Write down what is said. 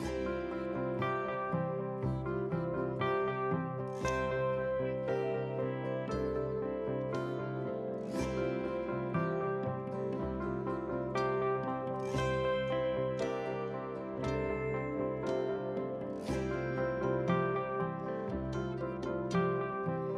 (no speech)